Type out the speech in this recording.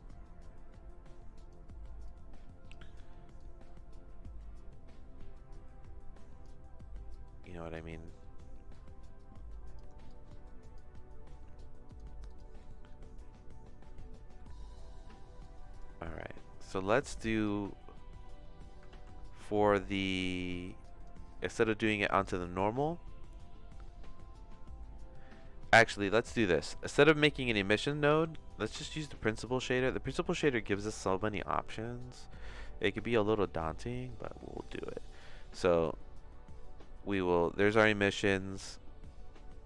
You know what I mean? Alright, so let's do, for the, instead of doing it onto the normal, actually let's do this. Instead of making an emission node, let's just use the principal shader. The principal shader gives us so many options. It could be a little daunting, but we'll do it. So we will, there's our emissions.